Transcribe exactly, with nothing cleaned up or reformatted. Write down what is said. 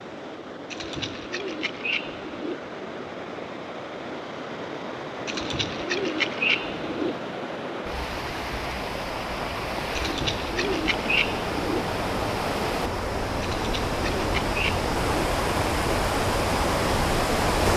(no speech)